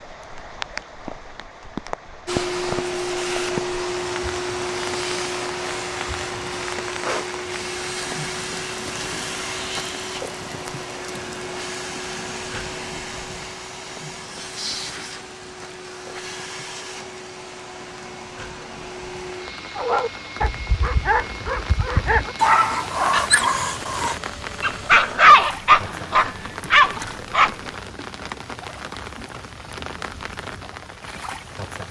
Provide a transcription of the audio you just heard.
(no speech)